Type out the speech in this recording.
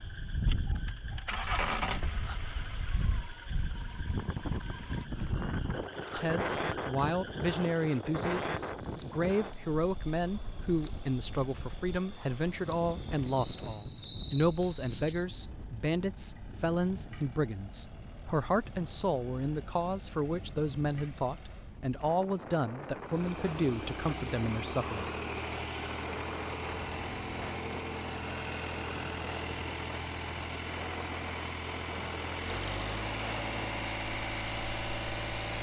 Heads, wild, visionary enthusiasts, grave, heroic men who, in the struggle for freedom, had ventured all and lost all. Nobles and beggars, bandits, felons, and brigands. Her heart and soul were in the cause for which those men had fought, and all was done that woman could do to comfort them in their suffering.